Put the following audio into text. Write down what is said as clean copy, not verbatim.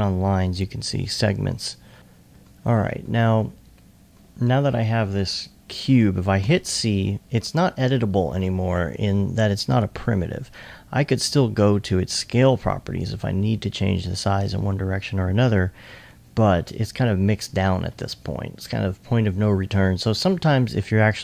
on lines, you can see segments. Alright, now that I have this cube, if I hit C, it's not editable anymore in that it's not a primitive. I could still go to its scale properties if I need to change the size in one direction or another, but it's kind of mixed down at this point. It's kind of point of no return. So sometimes if you're actually